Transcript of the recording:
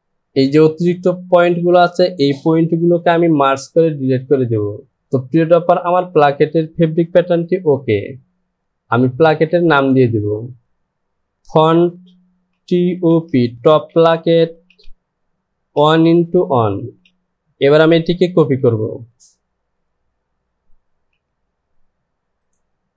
এই যে অতিরিক্ত পয়েন্টগুলো আছে এই পয়েন্টগুলোকে আমি মার্জ করে ডিলিট করে দেব। তো প্রিয় ড্রপার আমার প্লাকেটের ফেব্রিক প্যাটার্নটি ওকে। আমি প্লাকেটের নাম দিয়ে দেব ফন্ট টিওপি টপ প্লাকেট 1:1। এবার আমি এটিকে কপি করব।